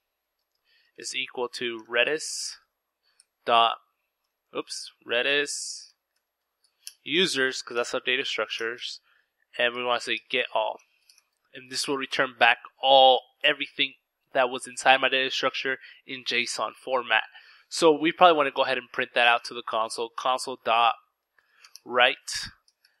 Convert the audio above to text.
is equal to Redis users, because that's our data structures, and we want to say get all, and this will return back everything that was inside my data structure in JSON format. So we probably want to go ahead and print that out to the console. Console.write,